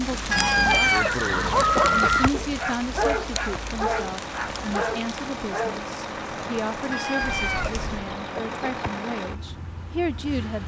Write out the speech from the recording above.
And as soon as he had found a substitute for himself in this answer to business, he offered his services to this man for a trifling wage. Here Jude had